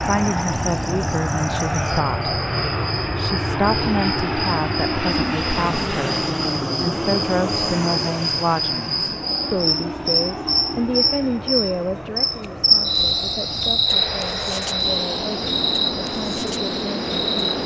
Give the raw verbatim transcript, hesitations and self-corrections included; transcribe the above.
finding herself weaker than she had thought. She stopped an empty cab that presently passed her, and so drove to the Mulvanes' lodgings. These days, and the offending Julia was directly responsible for such self-control in changing Daniel's lodgings as time should give room for peace